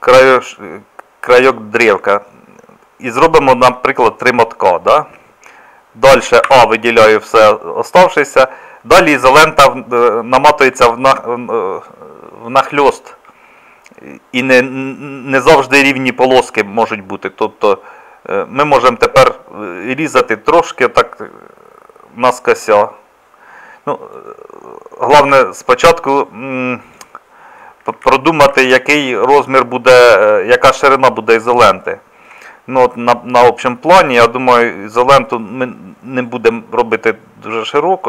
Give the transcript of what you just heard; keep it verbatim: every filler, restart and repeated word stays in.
крайок, крайок дрілка. І зробимо, наприклад, три мотка. Да? Далі А виділяю все оставшееся. Далі ізолента наматується в, на, в нахльост. І не, не завжди рівні полоски можуть бути. Тобто ми можемо тепер різати трошки так наскося. Ну, головне спочатку продумати, який розмір буде, яка ширина буде ізоленти. Ну, от на, на общому плані, я думаю, ізоленту ми не будемо робити дуже широко.